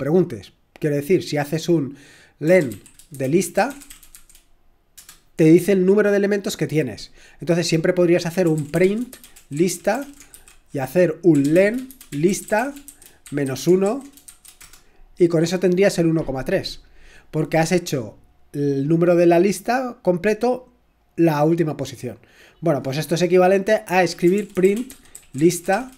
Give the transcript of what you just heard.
preguntes. Quiero decir, si haces un len de lista, te dice el número de elementos que tienes. Entonces siempre podrías hacer un print lista y hacer un len lista -1 y con eso tendrías el 1,3 porque has hecho el número de la lista completo la última posición. Bueno, pues esto es equivalente a escribir print lista